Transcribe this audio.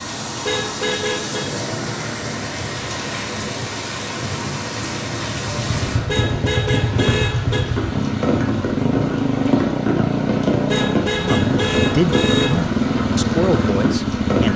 Didn't you know? Squirrel boys and